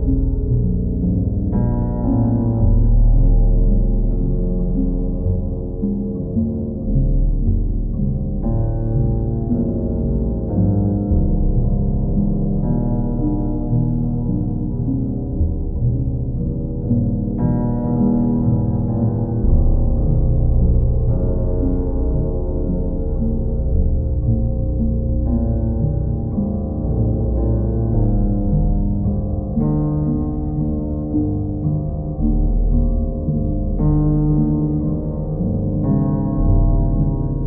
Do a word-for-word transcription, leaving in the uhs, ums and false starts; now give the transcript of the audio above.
(no speech)